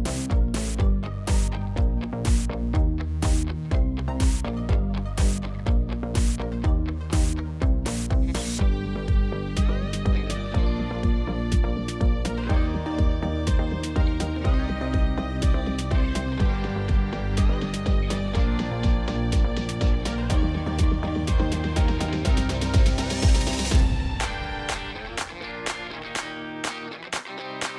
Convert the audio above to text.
(no speech)